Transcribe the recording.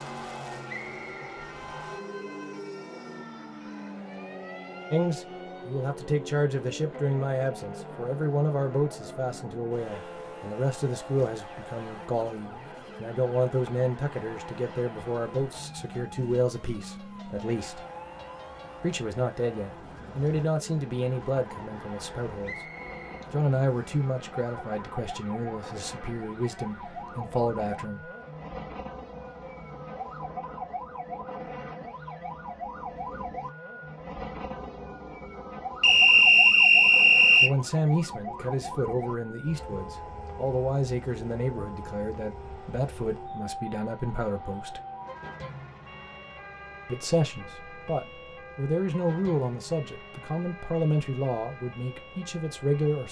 Kings, you will have to take charge of the ship during my absence, for every one of our boats is fastened to a whale, and the rest of the school has become galley, and I don't want those Nantucketers to get there before our boats secure 2 whales apiece, at least. The creature was not dead yet, and there did not seem to be any blood coming from its spout holes. John and I were too much gratified to question Orlus's superior wisdom, and followed after him. So when Sam Eastman cut his foot over in the East Woods, all the wiseacres in the neighborhood declared that that foot must be done up in Powder Post. It's sessions, but where there is no rule on the subject, the common parliamentary law would make each of its regular or